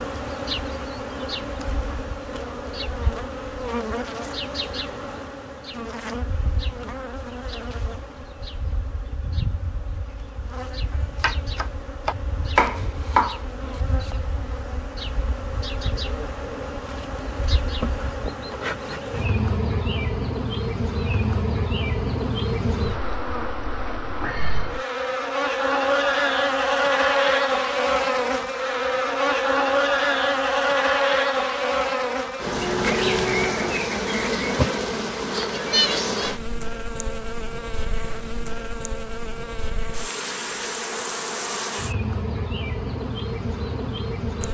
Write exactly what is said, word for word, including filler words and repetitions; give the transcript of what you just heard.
(no speech)